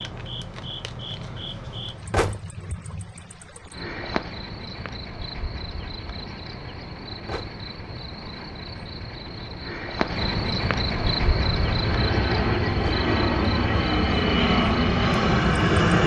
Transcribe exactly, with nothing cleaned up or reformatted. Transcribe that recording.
(no speech)